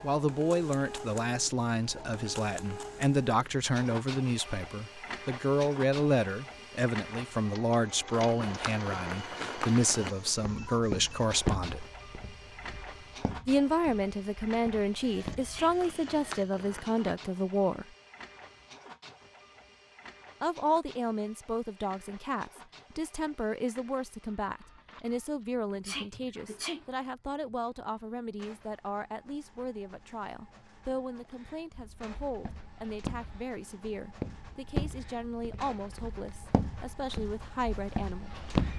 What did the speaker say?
While the boy learnt the last lines of his Latin, and the doctor turned over the newspaper, the girl read a letter, evidently from the large, sprawling handwriting, the missive of some girlish correspondent. The environment of the Commander-in-Chief is strongly suggestive of his conduct of the war. Of all the ailments, both of dogs and cats, distemper is the worst to combat, and is so virulent and contagious that I have thought it well to offer remedies that are at least worthy of a trial, though when the complaint has firm hold, and the attack very severe, the case is generally almost hopeless, especially with high-bred animals.